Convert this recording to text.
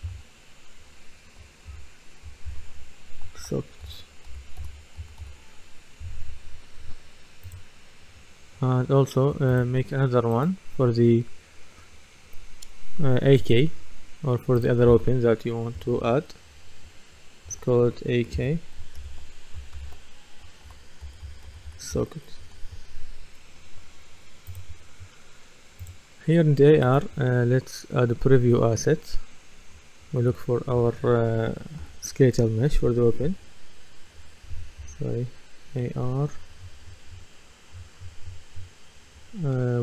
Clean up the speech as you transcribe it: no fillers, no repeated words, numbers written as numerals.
Shots. And also make another one for the AK, or for the other weapons that you want to add. Let's call it AK socket. Here in the AR, let's add a preview asset. We look for our skeletal mesh for the weapon. Sorry, AR.